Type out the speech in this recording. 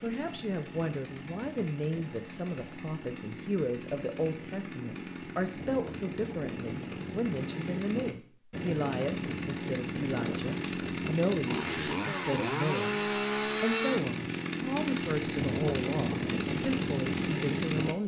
Perhaps you have wondered why the names of some of the prophets and heroes of the Old Testament are spelt so differently when mentioned in the New. Elias instead of Elijah, Noe instead of Noah, and so on. Paul refers to the whole law, principally to the ceremonial